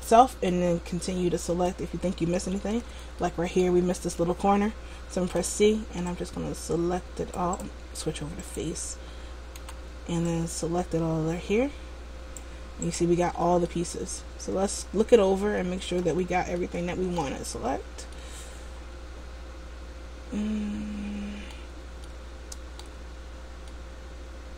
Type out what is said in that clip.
itself, and then continue to select if you think you missed anything. Like right here, we missed this little corner, so I'm gonna press C, and I'm just gonna select it all, switch over to face, and then select it all right here. And you see we got all the pieces. So let's look it over and make sure that we got everything that we want to select.